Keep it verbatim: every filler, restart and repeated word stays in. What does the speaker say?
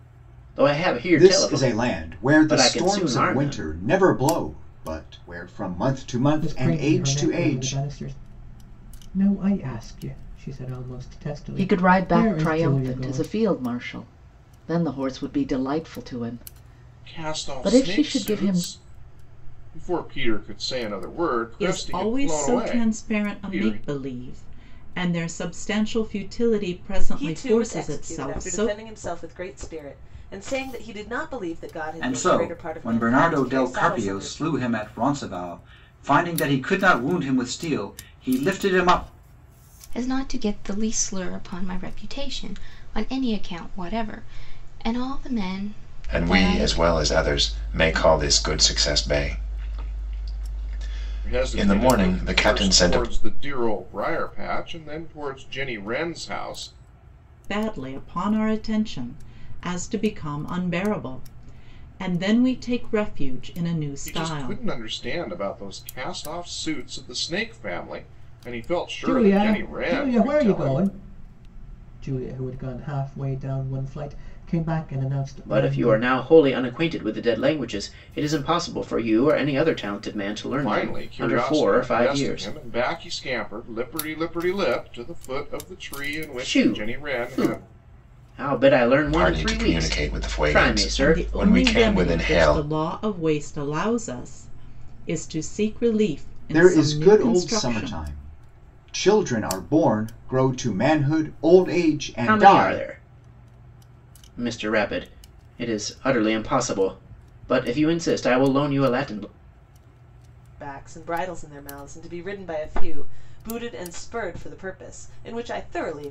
Though I have here This telephone, is a land where the storms of winter them. never blow, but where from month to month and age to age... No, I ask you, she said almost testily. He could ride back triumphant as a field marshal. Then the horse would be delightful to him. Cast off but if she should suits. give him... Before Peter could say another word, It's always so away. transparent a make-believe, and their substantial futility presently forces itself after so... defending himself with great spirit, and saying that he did not believe that God had and so, the greater part of when Bernardo del Carpio slew him at Roncesvalles, finding that he could not wound him with steel, he lifted him up, as not to get the least slur upon my reputation, on any account whatever, and all the men... And we, as well as others, may call this Good Success Bay. In the morning, the captain sent towards the dear old briar patch, and then towards Jenny Wren's house. Badly upon our attention, as to become unbearable, and then we take refuge in a new style. He just couldn't understand about those cast-off suits of the Snake family, and he felt sure Julia, that Jenny Wren Julia, where are you going? Him. Julia, who had gone halfway down one flight, came back and announced... But if you are now wholly unacquainted with the dead languages, it is impossible for you or any other talented man to learn Finally, them under four or five years. Him, and back he scampered, lipperty-lipperty-lip, to the foot of the tree in which Shoo. Jenny Wren had... I'll bet I learned one in three to weeks. communicate with the Fuegians. Try me, sir. When we came within hail... the law of waste allows us is to seek relief in There is good old summertime. Children are born, grow to manhood, old age, and How die. How many are there? Mister Rapid, it is utterly impossible. But if you insist, I will loan you a Latin... backs and bridles in their mouths, and to be ridden by a few, booted and spurred for the purpose, in which I thoroughly